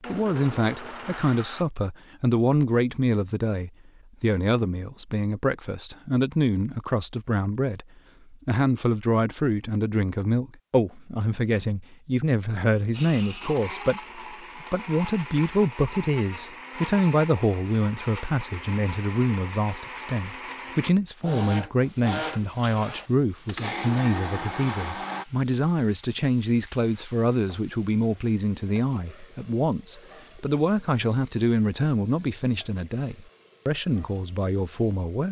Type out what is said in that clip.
It was, in fact, a kind of supper, and the one great meal of the day, the only other meals being a breakfast, and at noon a crust of brown bread, a handful of dried fruit, and a drink of milk. Oh, I'm forgetting. You've never heard his name, of course, but what a beautiful book it is! Returning by the hall, we went through a passage and entered a room of vast extent, which in its form and great length and high-arched roof was like the nave of a cathedral. My desire is to change these clothes for others which will be more pleasing to the eye, at once, but the work I shall have to do in return will not be finished in a day. The impression caused by your former work